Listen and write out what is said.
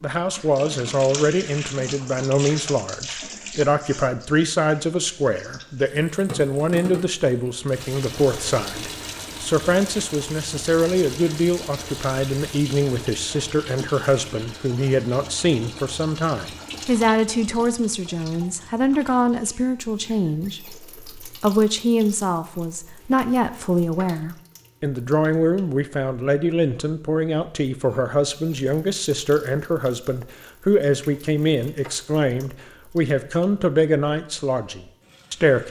The house was, as already intimated, by no means large. It occupied 3 sides of a square, the entrance and one end of the stables making the 4th side. Sir Francis was necessarily a good deal occupied in the evening with his sister and her husband, whom he had not seen for some time. His attitude towards Mr. Jones had undergone a spiritual change, of which he himself was not yet fully aware. In the drawing-room we found Lady Linton pouring out tea for her husband's youngest sister and her husband, who, as we came in, exclaimed, "We have come to beg a night's lodging." Staircase.